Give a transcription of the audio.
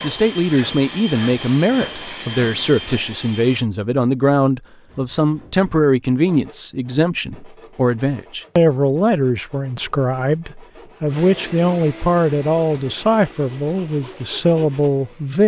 The state leaders may even make a merit of their surreptitious invasions of it on the ground of some temporary convenience, exemption, or advantage. Several letters were inscribed, of which the only part at all decipherable was the syllable V.